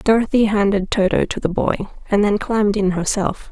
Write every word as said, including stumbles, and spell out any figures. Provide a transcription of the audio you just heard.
Dorothy handed Toto to the boy, and then climbed in herself.